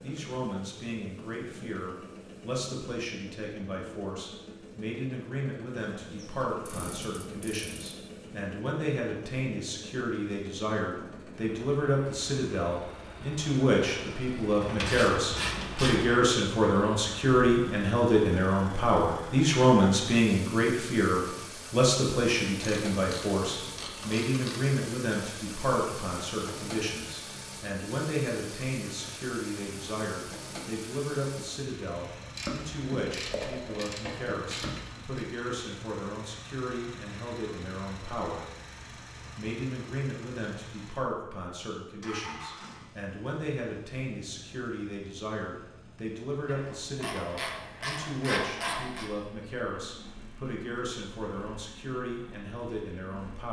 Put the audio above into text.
These Romans, being in great fear, lest the place should be taken by force, made an agreement with them to depart on certain conditions. And when they had obtained the security they desired, they delivered up the citadel, into which the people of Machaerus put a garrison for their own security and held it in their own power. These Romans, being in great fear, lest the place should be taken by force, made an agreement with them to depart upon certain conditions. And when they had obtained the security they desired, they delivered up the citadel, into which the people of Machaerus put a garrison for their own security and held it in their own power, made an agreement with them to depart upon certain conditions. And when they had obtained the security they desired, they delivered up the citadel, into which the people of Machaerus put a garrison for their own security and held it in their own power.